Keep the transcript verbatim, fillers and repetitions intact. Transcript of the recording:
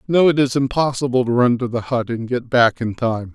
No, it is impossible to run to the hut and get back in time.